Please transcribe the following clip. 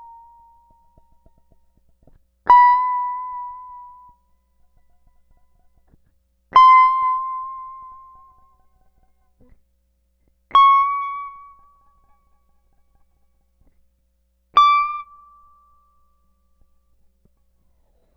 (no speech)